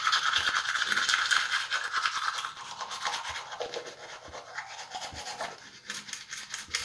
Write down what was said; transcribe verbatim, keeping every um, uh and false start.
(no speech)